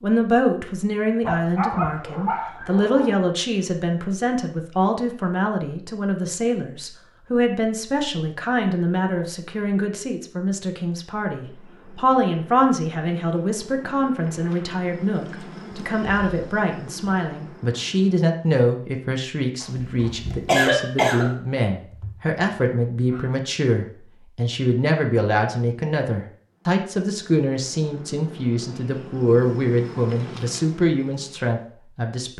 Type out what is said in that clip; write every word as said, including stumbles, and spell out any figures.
When the boat was nearing the island of Marken, the little yellow cheese had been presented with all due formality to one of the sailors, who had been specially kind in the matter of securing good seats for Mister King's party, Polly and Phronsie having held a whispered conference in a retired nook, to come out of it bright and smiling. But she did not know if her shrieks would reach the ears of the doomed men. Her effort might be premature, and she would never be allowed to make another. Sights of the schooner seemed to infuse into the poor, wearied woman the superhuman strength of despair.